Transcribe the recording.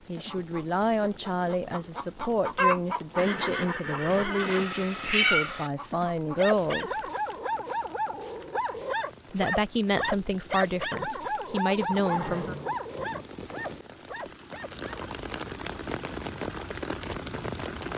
He should rely on Charlie as a support during this adventure into the worldly regions peopled by fine girls. That Becky meant something far different. He might have known from her.